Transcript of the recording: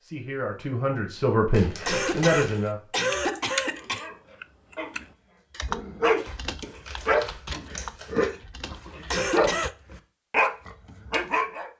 See, here are 200 silver pennies, and that is enough.